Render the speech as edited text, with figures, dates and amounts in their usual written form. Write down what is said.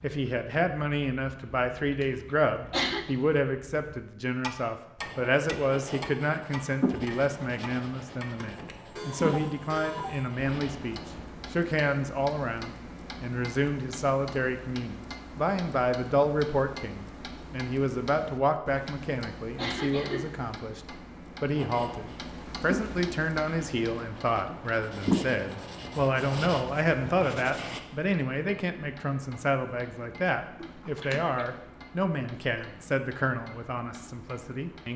If he had had money enough to buy 3 days' grub, he would have accepted the generous offer. But as it was, he could not consent to be less magnanimous than the man. And so he declined in a manly speech, shook hands all around, and resumed his solitary communion. By and by the dull report came, and he was about to walk back mechanically and see what was accomplished, but he halted, presently turned on his heel and thought, rather than said, "Well, I don't know, I hadn't thought of that, but anyway, they can't make trunks and saddlebags like that. If they are, no man can," said the colonel with honest simplicity.